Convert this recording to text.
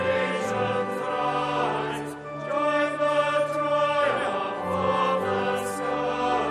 (no speech)